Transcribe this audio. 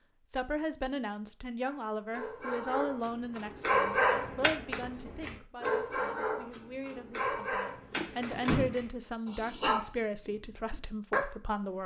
Supper has been announced, and young Oliver, who is all alone in the next room, will have begun to think by this time we have wearied of his company, and entered into some dark conspiracy to thrust him forth upon the world.